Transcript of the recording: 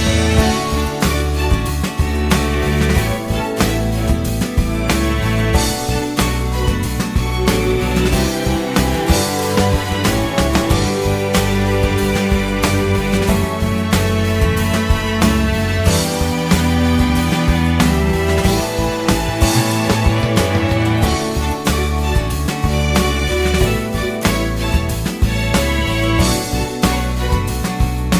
(no speech)